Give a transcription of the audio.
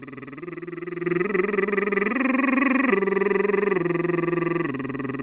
(no speech)